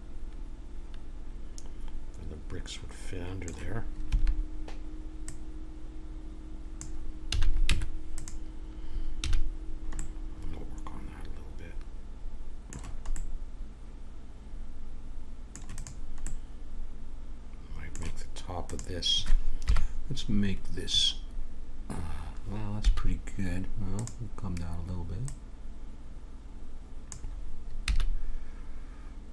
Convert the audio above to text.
And the bricks would fit under there. I'll work on that a little bit. Might make the top of this. Let's make this. Well, that's pretty good. Well, we'll come down a little bit.